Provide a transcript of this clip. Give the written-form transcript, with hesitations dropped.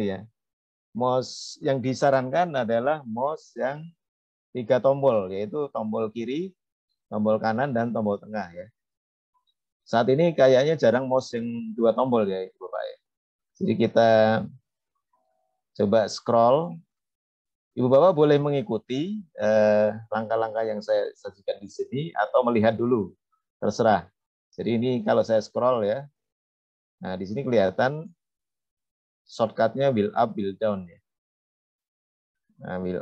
ya. Mouse yang disarankan adalah mouse yang 3 tombol, yaitu tombol kiri, tombol kanan, dan tombol tengah ya. Saat ini kayaknya jarang mouse yang 2 tombol ya, Bapak ya. Jadi kita coba scroll. Ibu Bapak boleh mengikuti langkah-langkah yang saya sajikan di sini atau melihat dulu, terserah. Jadi ini kalau saya scroll ya, nah di sini kelihatan shortcutnya build up, build down ya. Nah,